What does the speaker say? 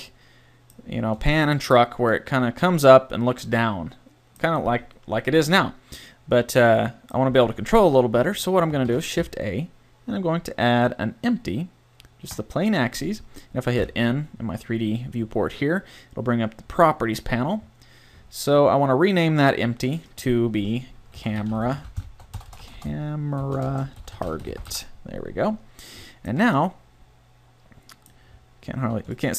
you know, pan and truck where it kind of comes up and looks down, kind of like it is now. But I want to be able to control a little better, so what I'm going to do is Shift A, and I'm going to add an empty, just the plain axes. And if I hit N in my 3D viewport here, it'll bring up the properties panel. So I want to rename that empty to be camera target. There we go. And now we can't